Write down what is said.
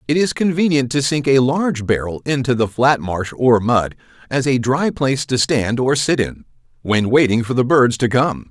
It is convenient to sink a large barrel into the flat marsh or mud as a dry place to stand or sit in when waiting for the birds to come.